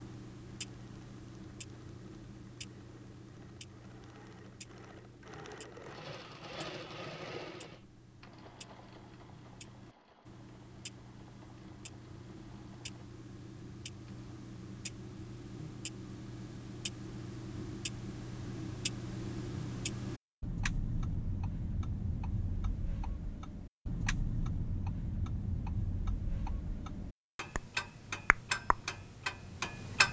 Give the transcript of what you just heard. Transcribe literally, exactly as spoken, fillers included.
(no speech)